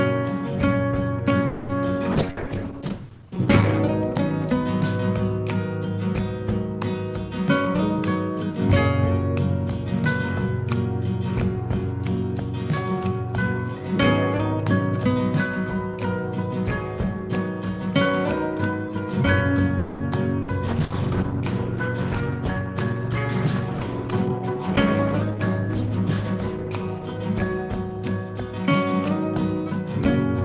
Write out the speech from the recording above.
(no speech)